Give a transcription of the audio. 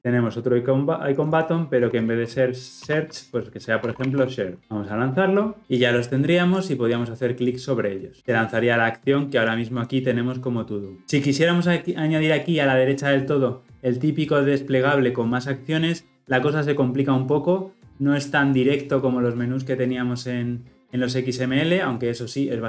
tenemos otro icon button, pero que en vez de ser search, pues que sea, por ejemplo, share. Vamos a lanzarlo y ya los tendríamos y podríamos hacer clic sobre ellos. Se lanzaría la acción que ahora mismo aquí tenemos como todo. Si quisiéramos añadir aquí a la derecha del todo el típico desplegable con más acciones, la cosa se complica un poco. No es tan directo como los menús que teníamos en los XML, aunque eso sí es